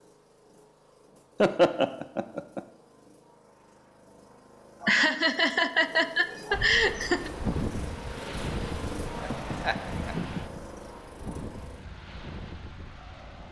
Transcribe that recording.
(no speech)